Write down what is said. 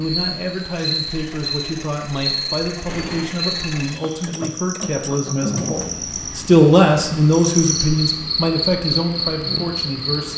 You would not advertise in papers what you thought might, by the publication of opinion, ultimately hurt capitalism as a whole. Still less in those whose opinions might affect his own private fortune adversely.